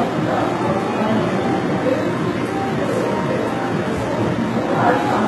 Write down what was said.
(no speech)